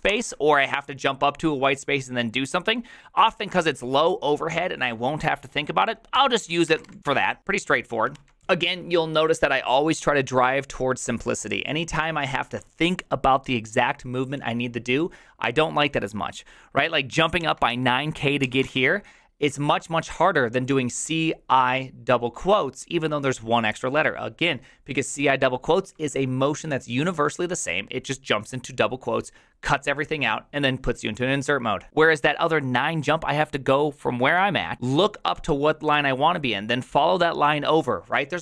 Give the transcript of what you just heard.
space, or I have to jump up to a white space and then do something, often because it's low overhead and I won't have to think about it, I'll just use it for that. Pretty straightforward. Again, you'll notice that I always try to drive towards simplicity. Anytime I have to think about the exact movement I need to do, I don't like that as much, right? Like jumping up by 9K to get here, it's much, much harder than doing CI double quotes, even though there's one extra letter. Again, because CI double quotes is a motion that's universally the same. It just jumps into double quotes, cuts everything out, and then puts you into an insert mode. Whereas that other 9 jump, I have to go from where I'm at, look up to what line I want to be in, then follow that line over, right? There's